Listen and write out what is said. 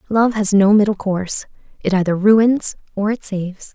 Love has no middle course. It either ruins or it saves.